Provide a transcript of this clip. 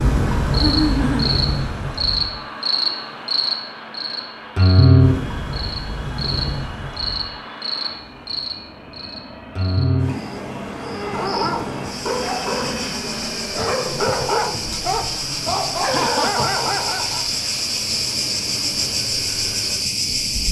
(no speech)